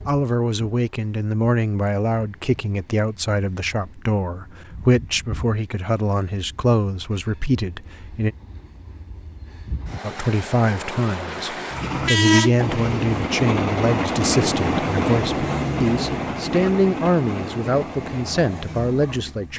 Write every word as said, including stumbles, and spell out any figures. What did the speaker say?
Oliver was awakened in the morning by a loud kicking at the outside of the shop door, which, before he could huddle on his clothes, was repeated in about twenty-five times. When he began to undo the chain, the legs desisted, and a voice began, "Standing armies without the consent of our legislature